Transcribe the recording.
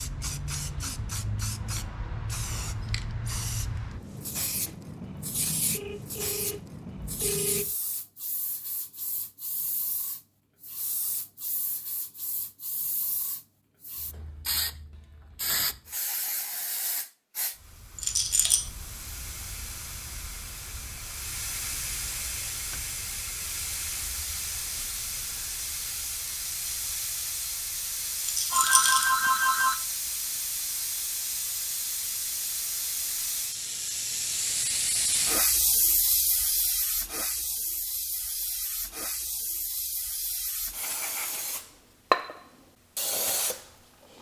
(no speech)